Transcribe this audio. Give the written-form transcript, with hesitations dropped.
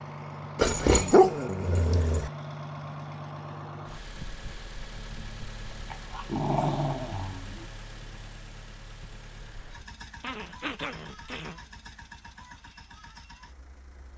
(no speech)